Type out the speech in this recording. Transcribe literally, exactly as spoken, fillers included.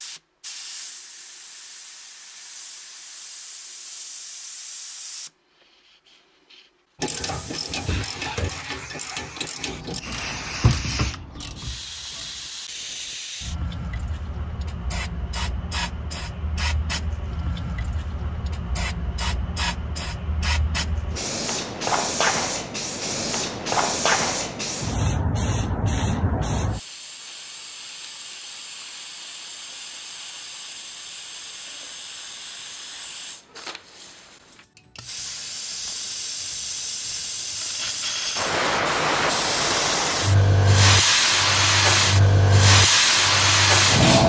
(no speech)